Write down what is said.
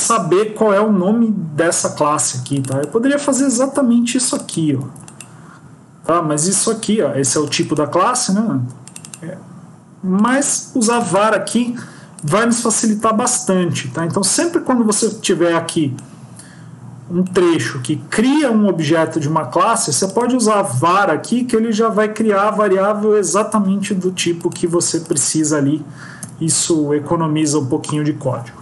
saber qual é o nome dessa classe aqui, tá? Eu poderia fazer exatamente isso aqui, ó. Tá? Mas isso aqui, ó, esse é o tipo da classe, né? Mas usar var aqui vai nos facilitar bastante, tá? Então sempre quando você tiver aqui um trecho que cria um objeto de uma classe, você pode usar var aqui, que ele já vai criar a variável exatamente do tipo que você precisa ali. Isso economiza um pouquinho de código.